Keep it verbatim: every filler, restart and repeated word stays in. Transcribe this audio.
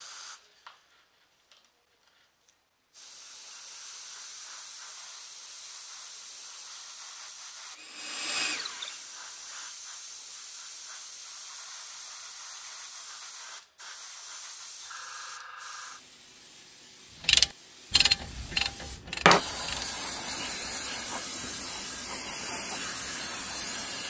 (no speech)